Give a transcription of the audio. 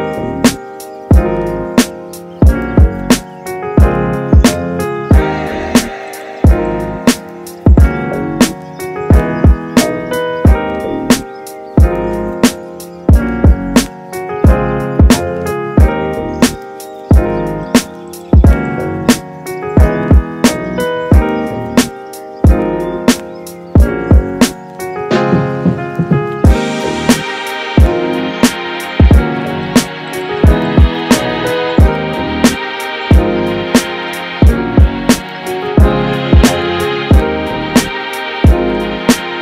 (no speech)